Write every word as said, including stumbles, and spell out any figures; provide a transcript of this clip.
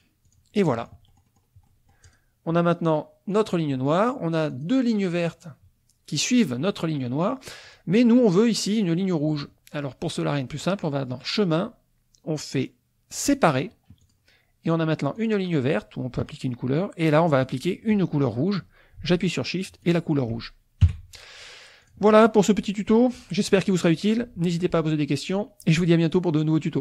Et voilà. On a maintenant notre ligne noire, on a deux lignes vertes qui suivent notre ligne noire, mais nous on veut ici une ligne rouge. Alors pour cela, rien de plus simple, on va dans chemin, on fait séparer, et on a maintenant une ligne verte où on peut appliquer une couleur, et là on va appliquer une couleur rouge. J'appuie sur Shift et la couleur rouge. Voilà pour ce petit tuto, j'espère qu'il vous sera utile, n'hésitez pas à poser des questions, et je vous dis à bientôt pour de nouveaux tutos.